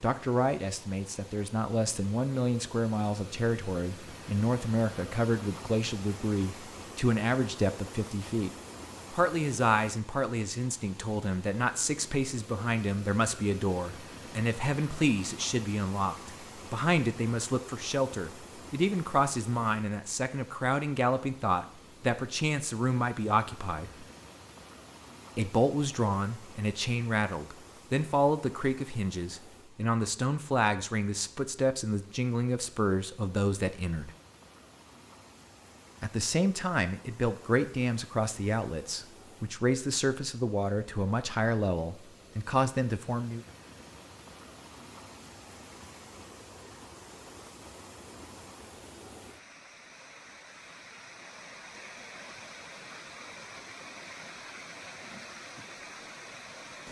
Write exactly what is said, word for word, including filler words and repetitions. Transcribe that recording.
Doctor Wright estimates that there is not less than one million square miles of territory in North America covered with glacial debris to an average depth of fifty feet. Partly his eyes and partly his instinct told him that not six paces behind him there must be a door, and if heaven please it should be unlocked. Behind it they must look for shelter. It even crossed his mind in that second of crowding, galloping thought that perchance the room might be occupied. A bolt was drawn and a chain rattled, then followed the creak of hinges, and on the stone flags rang the footsteps and the jingling of spurs of those that entered. At the same time, it built great dams across the outlets, which raised the surface of the water to a much higher level and caused them to form new...